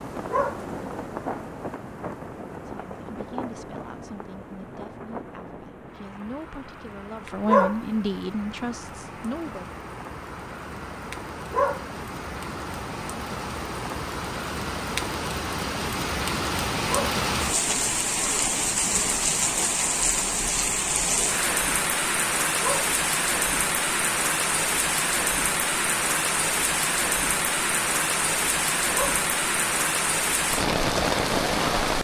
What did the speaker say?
He began to spell out something in the definite alphabet. He has no particular love for women, indeed, and trusts nobody.